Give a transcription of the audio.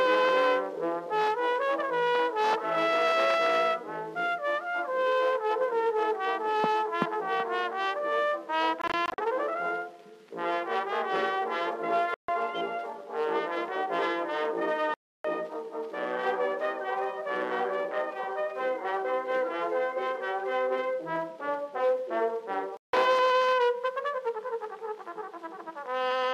(no speech)